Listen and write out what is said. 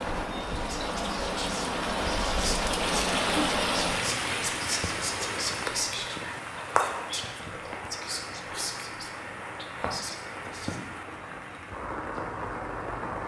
(no speech)